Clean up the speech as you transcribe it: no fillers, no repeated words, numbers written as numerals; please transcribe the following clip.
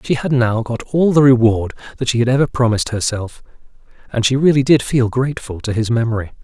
She had now got all the reward that she had ever promised herself, and she really did feel grateful to his memory.